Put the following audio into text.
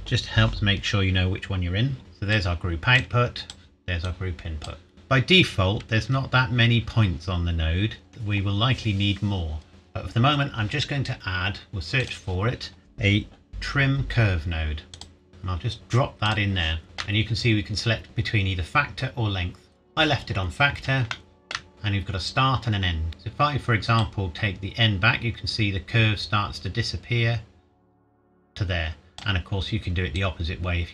Just helps make sure you know which one you're in. So there's our group output, there's our group input. By default, there's not that many points on the node. We will likely need more. But for the moment, I'm just going to add, we'll search for it, a trim curve node. And I'll just drop that in there. And you can see we can select between either factor or length. I left it on factor, and you've got a start and an end. So if I, for example, take the end back, you can see the curve starts to disappear to there. And of course you can do it the opposite way if